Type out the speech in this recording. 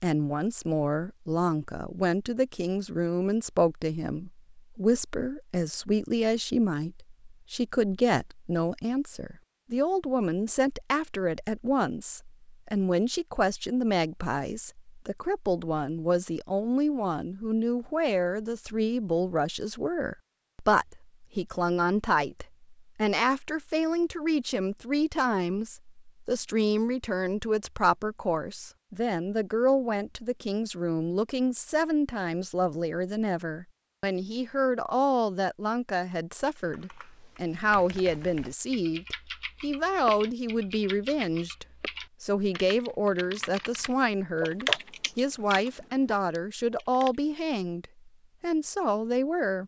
And once more Ilonka went to the king's room and spoke to him. Whisper as sweetly as she might, she could get no answer. The old woman sent after it at once, and when she questioned the magpies, the crippled one was the only one who knew where the 3 bulrushes were. But he clung on tight, and after failing to reach him 3 times, the stream returned to its proper course. Then the girl went to the king's room looking 7 times lovelier than ever. When he heard all that Ilonka had suffered, and how he had been deceived, he vowed he would be revenged. So he gave orders that the swineherd, his wife and daughter should all be hanged, and so they were.